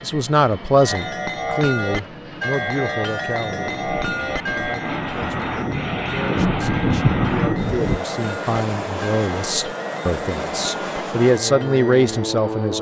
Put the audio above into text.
This was not a pleasant, cleanly, nor beautiful locality. Unlike the unfortunately garish Mitsubishi New York theater seen fine and glorious things. But he had suddenly raised himself in his